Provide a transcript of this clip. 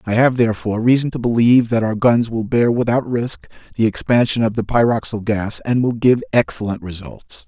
I have, therefore, reason to believe that our guns will bear without risk the expansion of the pyroxyle gas and will give excellent results.